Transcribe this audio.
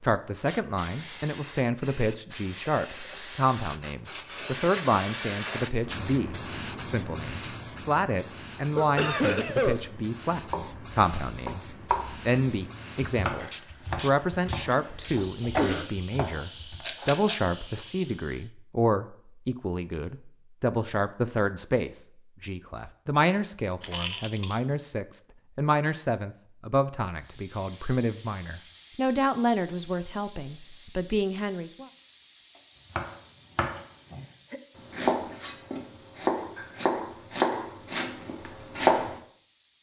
Chart the second line, and it will stand for the pitch G sharp, compound name. The third line stands for the pitch B, simple name. Flat it, and the line will stand for the pitch B flat, compound name. NB. Examples. To represent sharp 2 in the key of B major, double sharp the C degree, or, equally good, double sharp the third space, G clef. The minor scale form having minor 6th and minor 7th above tonic to be called primitive minor. No doubt Leonard was worth helping, but being Henry's wife.